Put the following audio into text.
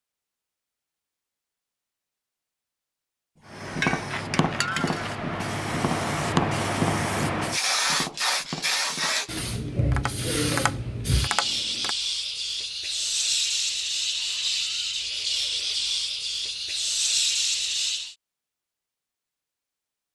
(no speech)